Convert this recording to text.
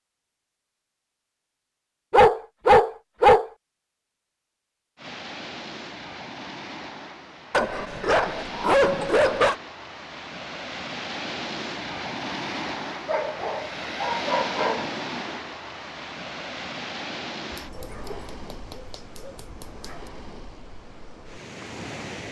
(no speech)